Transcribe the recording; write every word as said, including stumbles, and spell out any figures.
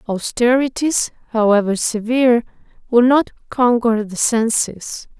Austerities, however severe, will not conquer the senses.